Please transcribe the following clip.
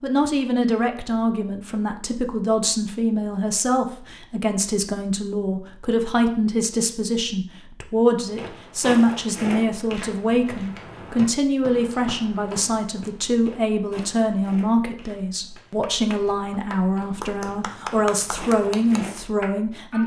but not even a direct argument from that typical Dodgson female herself against his going to law could have heightened his disposition towards it so much as the mere thought of Wakem, continually freshened by the sight of the too able attorney on market days, watching a line hour after hour, or else throwing and